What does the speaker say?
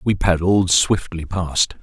We paddled swiftly past.